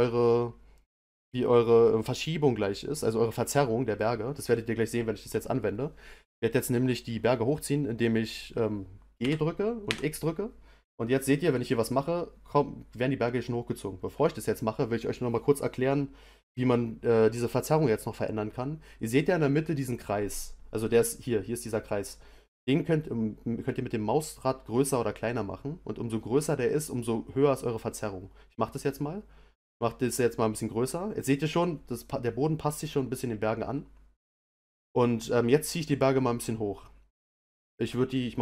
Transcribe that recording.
eure Verschiebung gleich ist, also eure Verzerrung der Berge. Das werdet ihr gleich sehen, wenn ich das jetzt anwende. Ich werde jetzt nämlich die Berge hochziehen, indem ich G drücke und X drücke. Und jetzt seht ihr, wenn ich hier was mache, werden die Berge schon hochgezogen. Bevor ich das jetzt mache, will ich euch noch mal kurz erklären, wie man diese Verzerrung jetzt noch verändern kann. Ihr seht ja in der Mitte diesen Kreis. Also der ist hier ist dieser Kreis. Den könnt ihr mit dem Mausrad größer oder kleiner machen. Und umso größer der ist, umso höher ist eure Verzerrung. Ich mache das jetzt mal. Ich mache das jetzt mal ein bisschen größer. Jetzt seht ihr schon, der Boden passt sich schon ein bisschen den Bergen an. Und jetzt ziehe ich die Berge mal ein bisschen hoch. Ich mache